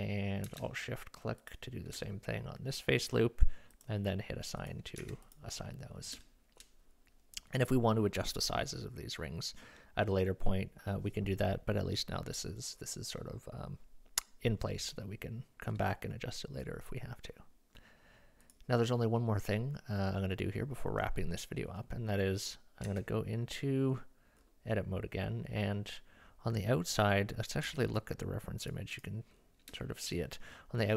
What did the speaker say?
And I'll shift click to do the same thing on this face loop, and then hit assign to assign those. And if we want to adjust the sizes of these rings at a later point, we can do that, but at least now this is sort of in place so that we can come back and adjust it later if we have to. Now there's only one more thing I'm going to do here before wrapping this video up, and that is I'm going to go into edit mode again, and on the outside, let's actually look at the reference image. You can sort of see it. On the